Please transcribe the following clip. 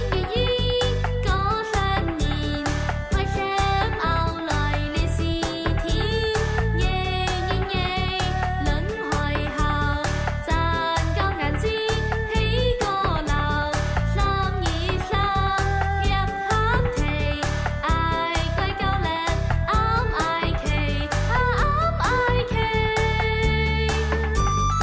(no speech)